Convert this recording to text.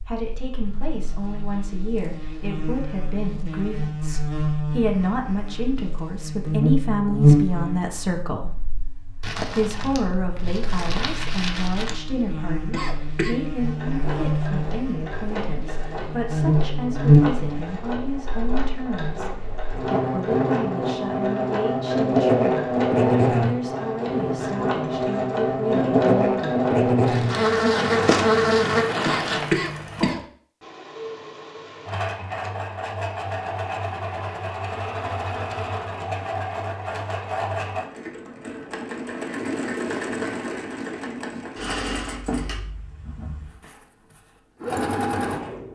Had it taken place only once a year, it would have been a grievance. He had not much intercourse with any families beyond that circle. His horror of late hours and large dinner parties made him unfit for any acquaintance, but such as would visit him on his own terms. Yet Cordelia shall engage in trade with others already established in a good way.